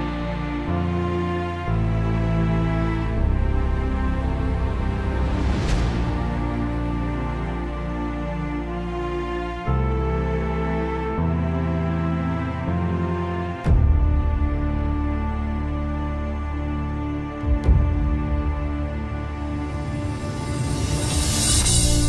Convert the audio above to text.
(no speech)